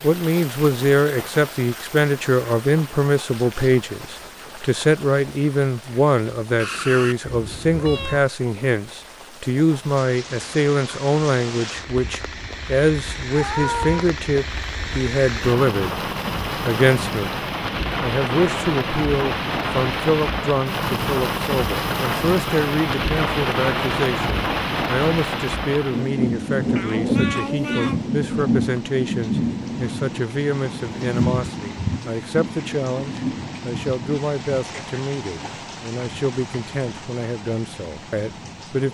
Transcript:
What means was there except the expenditure of impermissible pages to set right even one of that series of single passing hints, to use my assailant's own language, which, as with his fingertip he had delivered against me. I have wished to appeal from Philip drunk to Philip sober. When first I read the pamphlet of accusation, I almost despaired of meeting effectively such a heap of misrepresentations and such a vehemence of animosity. I accept the challenge. I shall do my best to meet it, and I shall be content when I have done so. But if